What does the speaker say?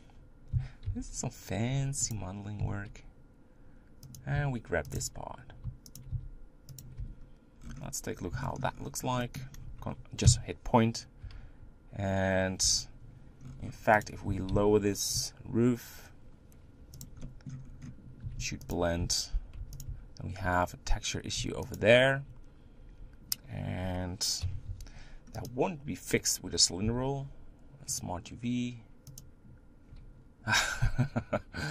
This is some fancy modeling work. And we grab this part. Let's take a look how that looks like. Just hit point. And in fact, if we lower this roof, it should blend. And we have a texture issue over there. And that won't be fixed with a cylinder roll. Smart UV.